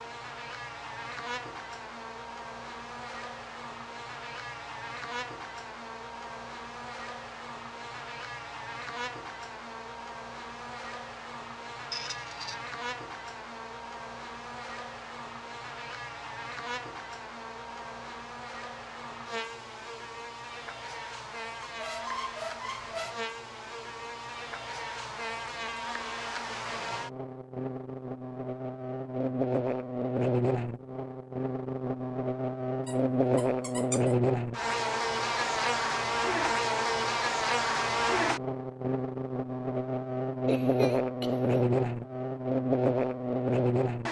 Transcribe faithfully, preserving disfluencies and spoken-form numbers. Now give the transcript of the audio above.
(no speech)